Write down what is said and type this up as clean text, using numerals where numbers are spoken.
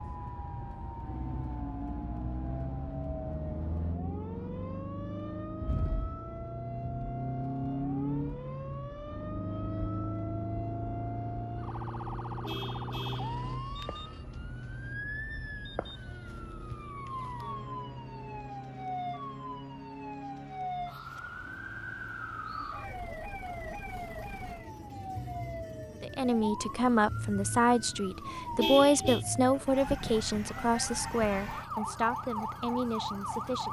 Enemy to come up from the side street, the boys built snow fortifications across the square and stocked them with ammunition sufficient